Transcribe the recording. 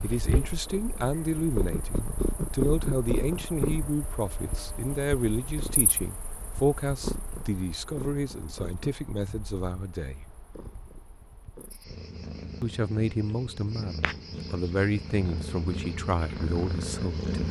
It is interesting and illuminating to note how the ancient Hebrew prophets, in their religious teaching, forecast the discoveries and scientific methods of our day, which have made him most a man, are the very things from which he tried with all his soul to